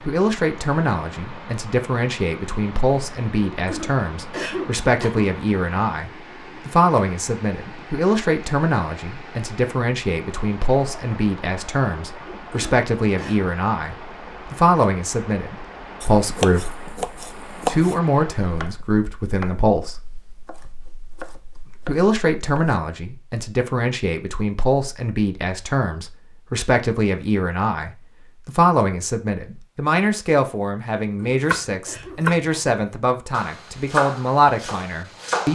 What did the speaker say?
To illustrate terminology and to differentiate between pulse and beat as terms, respectively of ear and eye, the following is submitted. To illustrate terminology and to differentiate between pulse and beat as terms, respectively of ear and eye, the following is submitted. Pulse group. 2 or more tones grouped within the pulse. To illustrate terminology and to differentiate between pulse and beat as terms, respectively of ear and eye, the following is submitted. The minor scale form having major 6th and major 7th above tonic to be called melodic minor.